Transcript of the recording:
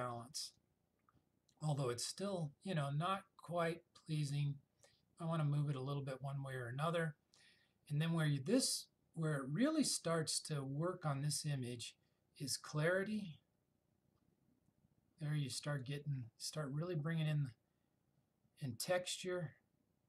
balance. Although it's still, not quite pleasing. I want to move it a little bit one way or another. And then where it really starts to work on this image is clarity. There you start really bringing in texture.